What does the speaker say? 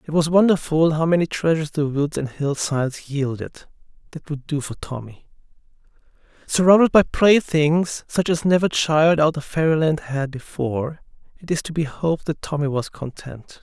It was wonderful how many treasures the woods and hillsides yielded. That would do for Tommy. Surrounded by playthings such as never child out of fairyland had before, it is to be hoped that Tommy was content.